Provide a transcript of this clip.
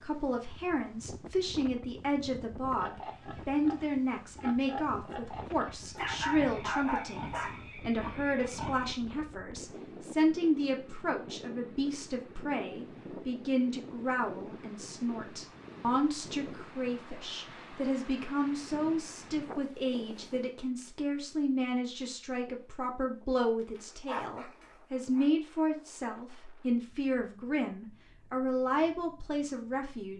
A couple of herons fishing at the edge of the bog bend their necks and make off with hoarse, shrill trumpetings, and a herd of splashing heifers, scenting the approach of a beast of prey, begin to growl and snort. Monster crayfish that has become so stiff with age that it can scarcely manage to strike a proper blow with its tail, has made for itself, in fear of Grim, a reliable place of refuge